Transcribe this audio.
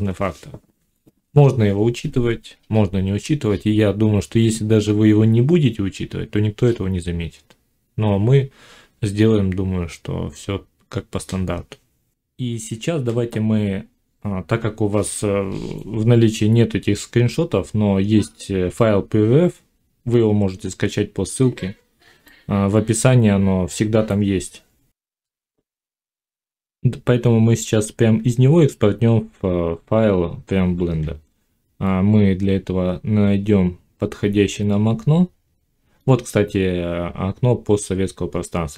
фактор. Можно его учитывать, можно не учитывать. И я думаю, что если даже вы его не будете учитывать, то никто этого не заметит. Но мы сделаем, думаю, что все как по стандарту. И сейчас давайте мы, так как у вас в наличии нет этих скриншотов, но есть файл PDF, вы его можете скачать по ссылке. В описании оно всегда там есть. Поэтому мы сейчас прям из него экспортнем в файл прям в Blender. Мы для этого найдем подходящее нам окно. Вот, кстати, окно постсоветского пространства.